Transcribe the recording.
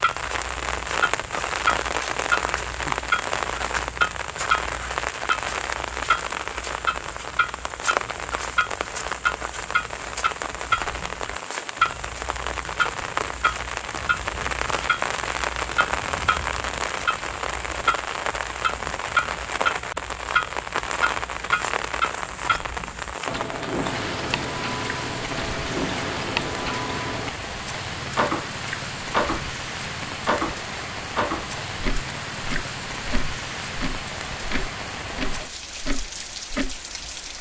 (no speech)